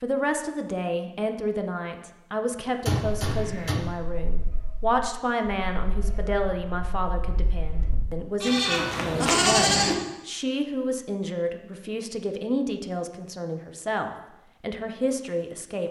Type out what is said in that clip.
For the rest of the day and through the night, I was kept a close prisoner in my room, watched by a man on whose fidelity my father could depend. Was injured. She who was injured refused to give any details concerning herself, and her history escaped